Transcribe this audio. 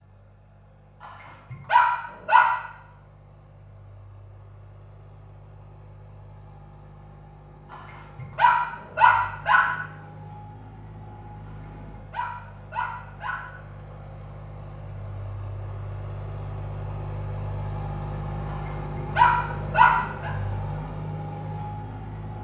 (no speech)